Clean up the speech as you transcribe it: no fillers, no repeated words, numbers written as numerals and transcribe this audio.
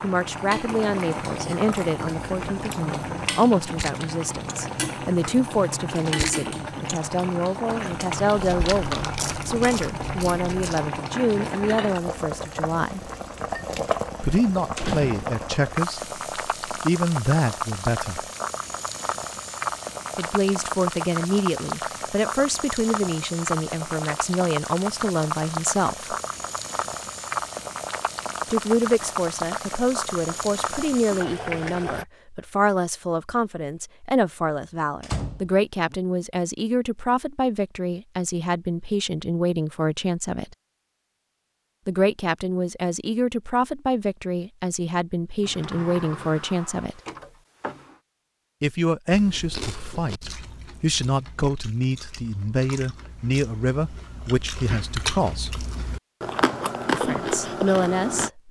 He marched rapidly on Naples and entered it on the 14th of May, almost without resistance, and the two forts defending the city, the Castel Nuovo and the Castel del Uovo, surrendered, one on the 11th of June and the other on the 1st of July. Could he not play at checkers? Even that were better. It blazed forth again immediately, but at first between the Venetians and the Emperor Maximilian almost alone by himself. Duke Ludovic Sforza opposed to it a force pretty nearly equal in number, but far less full of confidence and of far less valor. The great captain was as eager to profit by victory as he had been patient in waiting for a chance of it. The great captain was as eager to profit by victory as he had been patient in waiting for a chance of it. If you are anxious to fight, you should not go to meet the invader near a river which he has to cross. France, Milaness,